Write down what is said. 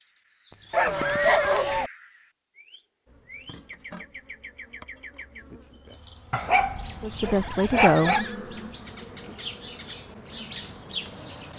What's the best way to go?